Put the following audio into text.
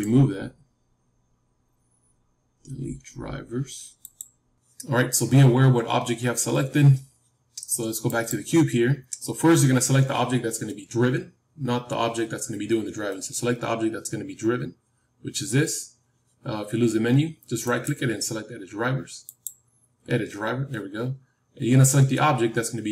remove that. Delete drivers. All right, so be aware what object you have selected. So let's go back to the cube here. So first you're going to select the object that's going to be driven, not the object that's going to be doing the driving. So select the object that's going to be driven, which is this. If you lose the menu, just right click it and select edit drivers. Edit driver, there we go. And you're going to select the object that's going to be